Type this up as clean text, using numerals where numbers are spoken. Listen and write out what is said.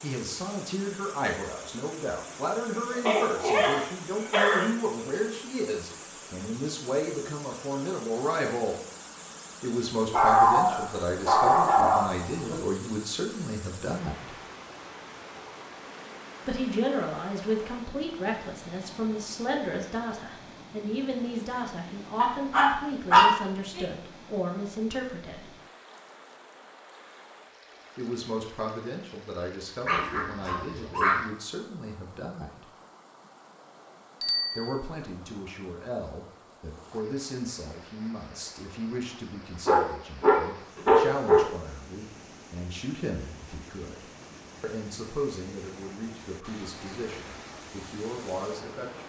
He had sonneteered her eyebrows, no doubt, flattered her in person till she don't know who or where she is, and in this way become a formidable rival. It was most providential that I discovered you when I did, or you would certainly have died." But he generalized with complete recklessness from the slenderest data, and even these data he often completely misunderstood or misinterpreted. "It was most providential that I discovered you when I did, or you would certainly have died." There were plenty to assure L that for this insult he must, if he wished to be considered a gentleman, challenge Barnaby, and shoot him if he could. And supposing that it would reach the predisposition, the cure was effectual.